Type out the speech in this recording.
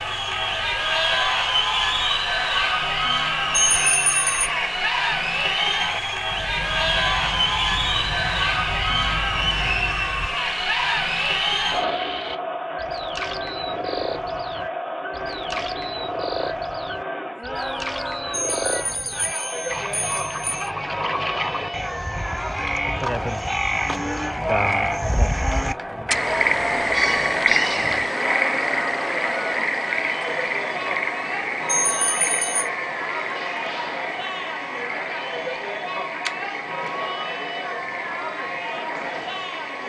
(no speech)